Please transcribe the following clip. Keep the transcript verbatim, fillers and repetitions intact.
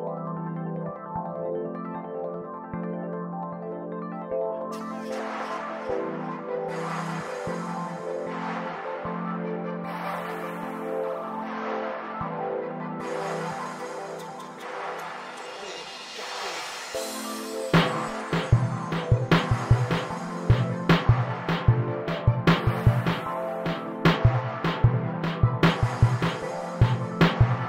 (no speech)